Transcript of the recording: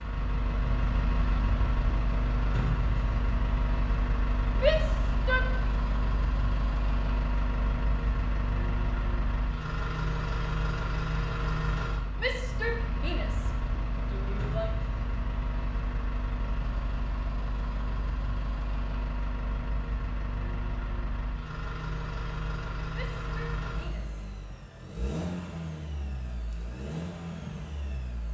Mr. Penis, do you like... Mr. Penis.